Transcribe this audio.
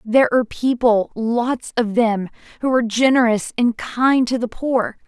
There are people, lots of them, who are generous and kind to the poor.